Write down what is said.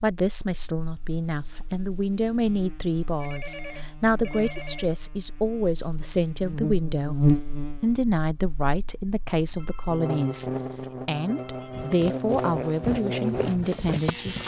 But this may still not be enough, and the window may need 3 bars. Now the greatest stress is always on the center of the window, and denied the right in the case of the colonies, and therefore our revolution for independence was